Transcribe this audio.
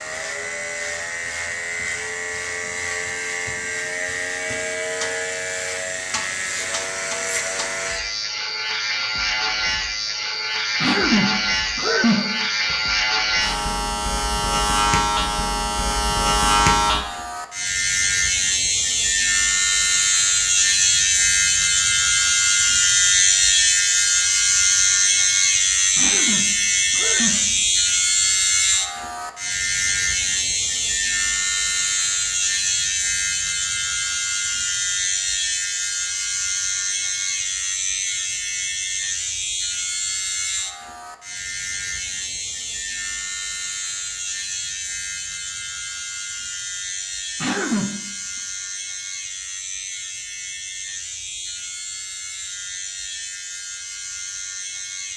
(no speech)